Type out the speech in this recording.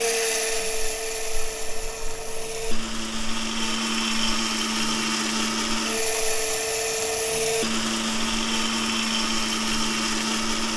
(no speech)